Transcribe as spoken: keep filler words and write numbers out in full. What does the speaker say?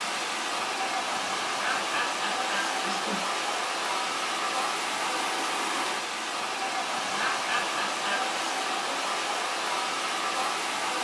(no speech)